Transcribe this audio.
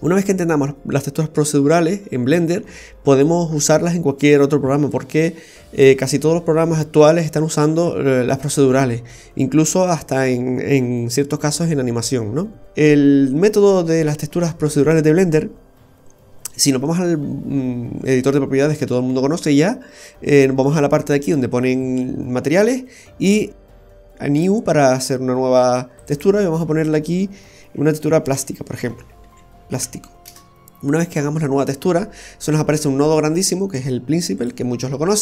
Una vez que entendamos las texturas procedurales en Blender, podemos usarlas en cualquier otro programa, porque casi todos los programas actuales están usando las procedurales, incluso hasta en ciertos casos en animación, ¿no? El método de las texturas procedurales de Blender, si nos vamos al editor de propiedades que todo el mundo conoce ya, vamos a la parte de aquí donde ponen materiales y a New para hacer una nueva textura, y vamos a ponerle aquí una textura plástica, por ejemplo. Plástico. Una vez que hagamos la nueva textura, eso nos aparece un nodo grandísimo que es el Principle, que muchos lo conocen.